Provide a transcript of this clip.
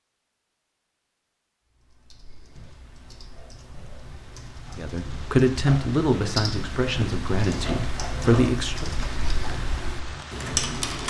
Together could attempt little besides expressions of gratitude for the extra.